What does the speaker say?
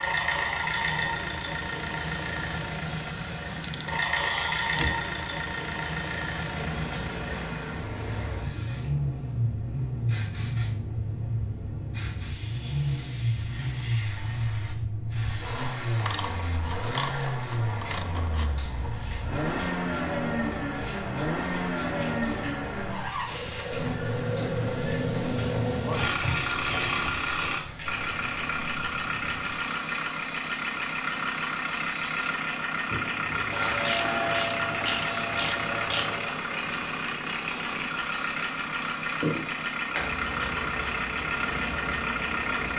(no speech)